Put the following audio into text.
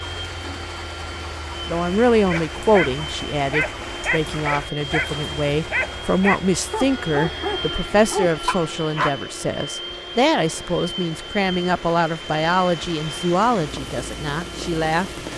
Though I'm really only quoting, she added, breaking off in a different way, from what Miss Thinker, the professor of social endeavor, says. That, I suppose, means cramming up a lot of biology and zoology, does it not? She laughed.